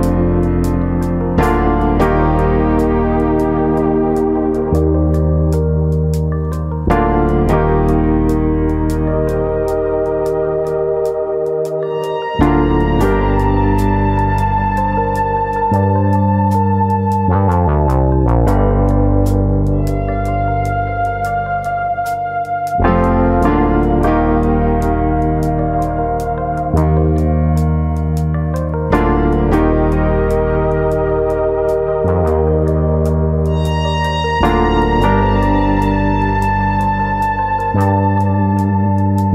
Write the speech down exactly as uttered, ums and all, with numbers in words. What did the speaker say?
(no speech)